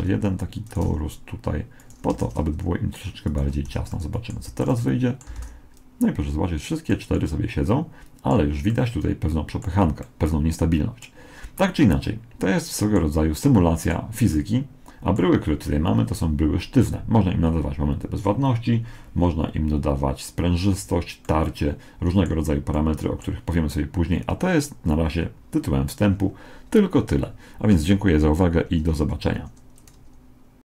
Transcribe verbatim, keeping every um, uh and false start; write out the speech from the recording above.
jeden taki torus tutaj, po to, aby było im troszeczkę bardziej ciasno. Zobaczymy, co teraz wyjdzie. No i proszę zobaczyć, wszystkie cztery sobie siedzą, ale już widać tutaj pewną przepychankę, pewną niestabilność. Tak czy inaczej, to jest swego rodzaju symulacja fizyki, a bryły, które tutaj mamy, to są bryły sztywne. Można im nadawać momenty bezwładności, można im dodawać sprężystość, tarcie, różnego rodzaju parametry, o których powiemy sobie później, a to jest na razie tytułem wstępu tylko tyle. A więc dziękuję za uwagę i do zobaczenia.